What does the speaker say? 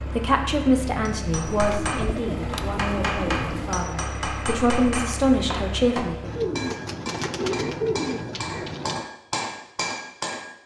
The capture of Mr. Anthony was, indeed, one more blow for the father, but Robin was astonished how cheerfully he